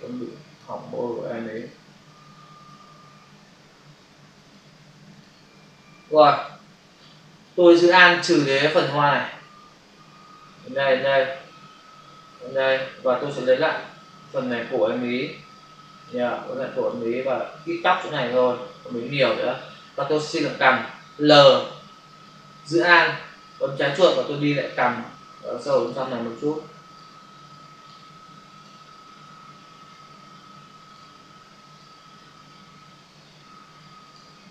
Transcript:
homogeny. Rồi, tôi giữ an trừ cái phần hoa này đến đây và tôi sẽ lấy lại phần này của em ý nha, phần này của em ý và ít tóc chỗ này thôi, không mấy nhiều nữa. Và tôi xin lại cầm L giữ an bấm trái chuột và tôi đi lại cầm ở sâu bên trong này một chút.